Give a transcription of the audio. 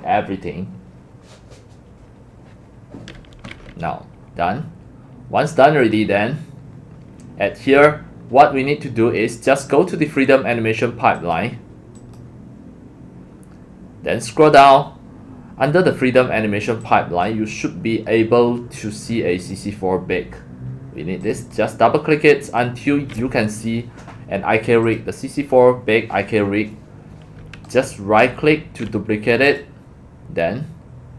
everything. Now, done. Once done already, then at here, what we need to do is just go to the Freedom Animation Pipeline. Then scroll down. Under the Freedom Animation Pipeline, you should be able to see a CC4 bake. We need this. Just double click it until you can see an IK rig, the CC4 bake IK rig. Just right click to duplicate it. Then